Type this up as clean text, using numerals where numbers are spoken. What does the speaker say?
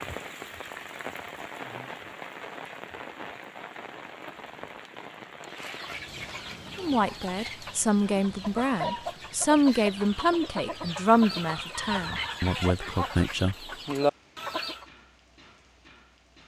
White bread, some gave them bran, some gave them plum cake and drummed them out of town. What weathercock nature.